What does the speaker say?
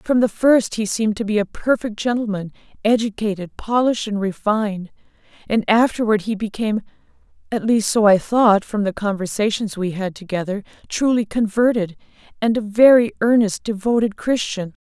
From the first he seemed to be a perfect gentleman, educated, polished, and refined, and afterward he became, at least so I thought from the conversations we had together, truly converted, and a very earnest, devoted Christian.